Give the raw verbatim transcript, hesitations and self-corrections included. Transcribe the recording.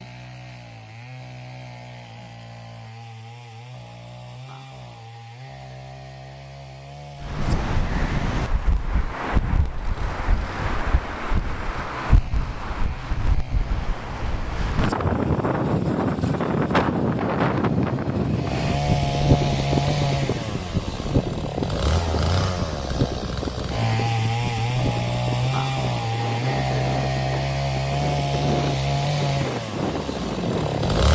(no speech)